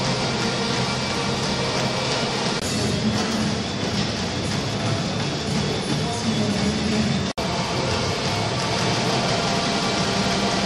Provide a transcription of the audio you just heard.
(no speech)